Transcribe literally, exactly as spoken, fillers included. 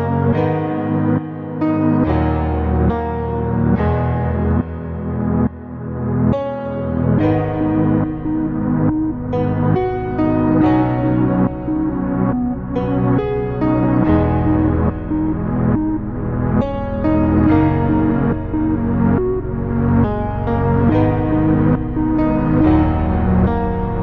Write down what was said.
(no speech)